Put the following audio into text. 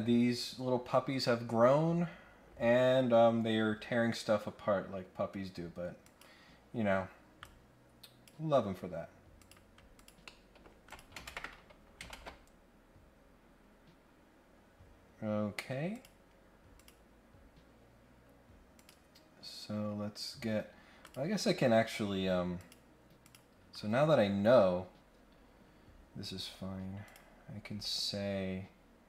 These little puppies have grown, and they are tearing stuff apart like puppies do, but, you know, love them for that. Okay. So let's get, I guess I can actually, so now that I know this is fine, I can say,